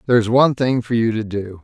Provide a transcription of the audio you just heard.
There's one thing for you to do.